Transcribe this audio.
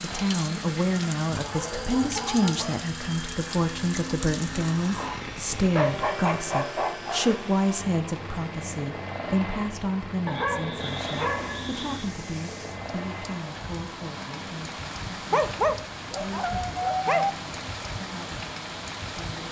The town, aware now of the stupendous change that had come to the fortunes of the Burton family, stared, gossiped, shook wise heads of prophecy, then passed on to the next sensation, which happened to be the return of poor Flossy from the foster family. They were to help the inhabitants of the